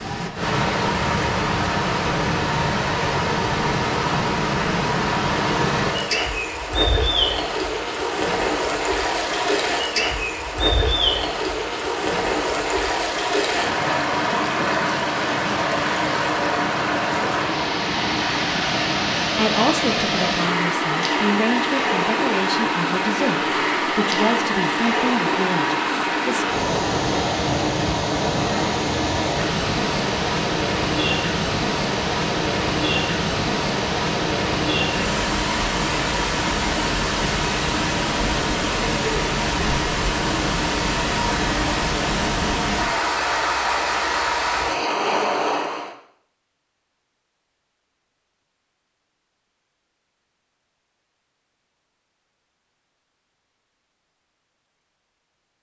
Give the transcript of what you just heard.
I also took it upon myself the arrangement and decoration of the dessert, which was to be something gorgeous.